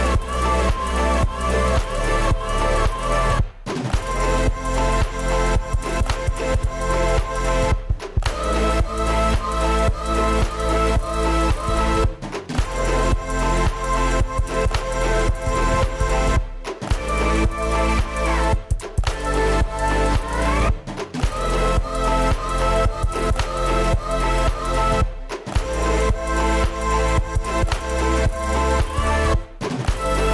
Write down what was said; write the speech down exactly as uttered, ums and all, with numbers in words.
(no speech)